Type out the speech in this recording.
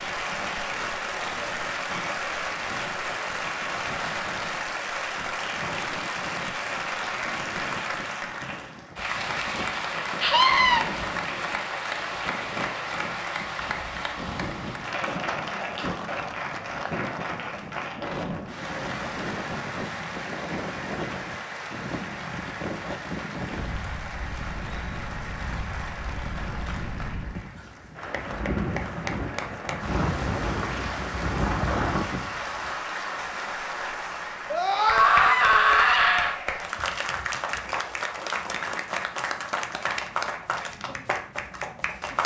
(no speech)